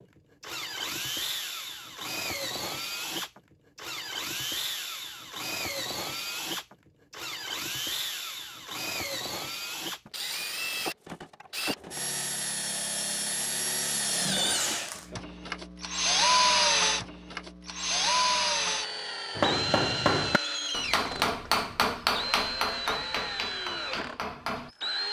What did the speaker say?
(no speech)